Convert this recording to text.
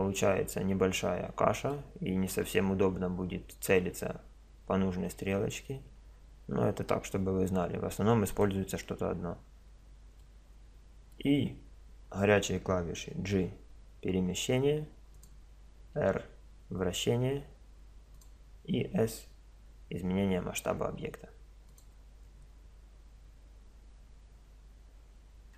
получается небольшая каша, и не совсем удобно будет целиться по нужной стрелочке. Но это так, чтобы вы знали. В основном используется что-то одно. И горячие клавиши G перемещение, R вращение и S изменение масштаба объекта.